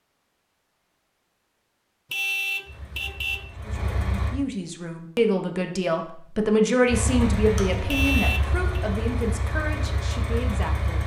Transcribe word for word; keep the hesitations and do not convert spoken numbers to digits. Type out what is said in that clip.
Beauty's room giggled a good deal, but the majority seemed to be of the opinion that proof of the infant's courage should be exacted.